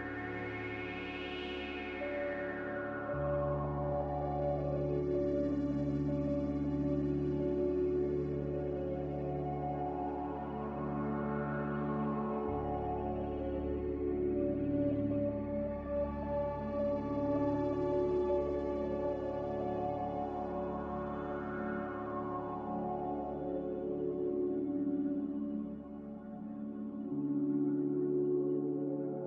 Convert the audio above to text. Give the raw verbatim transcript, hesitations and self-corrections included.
(no speech)